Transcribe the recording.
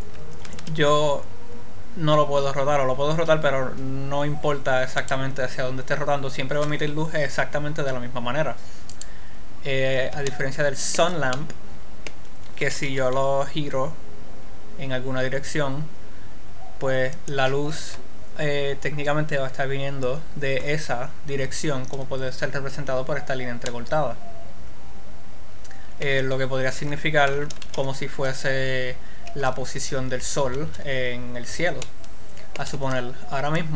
yo no lo puedo rotar, o lo puedo rotar pero no importa exactamente hacia dónde esté rotando, siempre va a emitir luz exactamente de la misma manera. A diferencia del sun lamp, que si yo lo giro en alguna dirección, pues la luz técnicamente va a estar viniendo de esa dirección, como puede ser representado por esta línea entrecortada, lo que podría significar como si fuese la posición del sol en el cielo, a suponer. Ahora mismo